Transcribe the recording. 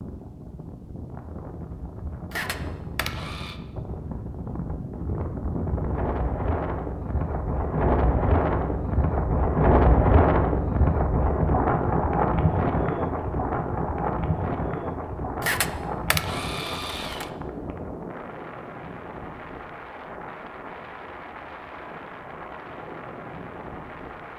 (no speech)